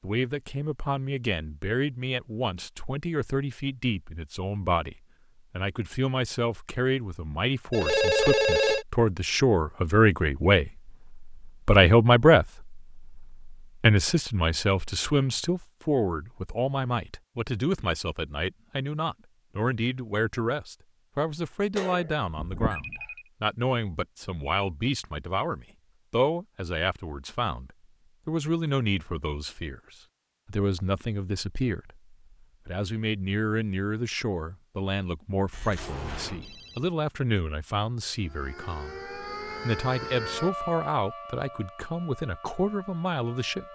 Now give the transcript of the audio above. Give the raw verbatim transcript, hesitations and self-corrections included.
The wave that came upon me again buried me at once twenty or thirty feet deep in its own body, and I could feel myself carried with a mighty force and swiftness toward the shore a very great way. But I held my breath, and assisted myself to swim still forward with all my might. What to do with myself at night I knew not, nor indeed where to rest, for I was afraid to lie down on the ground, not knowing but some wild beast might devour me, though, as I afterwards found, there was really no need for those fears. There was nothing of this appeared, but as we made nearer and nearer the shore, the land looked more frightful than the sea. A little after noon I found the sea very calm, and the tide ebbed so far out that I could come within a quarter of a mile of the ship.